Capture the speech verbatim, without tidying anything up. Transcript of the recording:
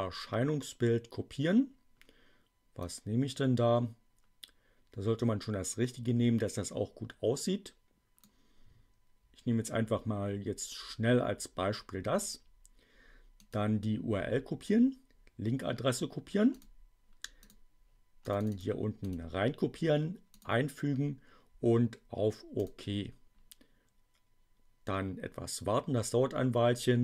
Erscheinungsbild kopieren. Was nehme ich denn da? Da sollte man schon das Richtige nehmen, dass das auch gut aussieht. Ich nehme jetzt einfach mal jetzt schnell als Beispiel das. Dann die U R L kopieren, Linkadresse kopieren. Dann hier unten rein kopieren, einfügen und auf OK. Dann etwas warten, das dauert ein Weilchen.